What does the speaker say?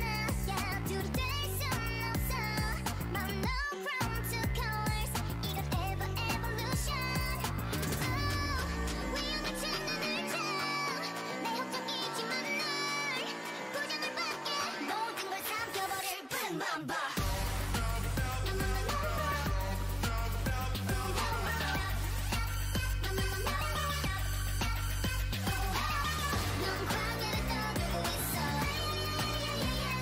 (no speech)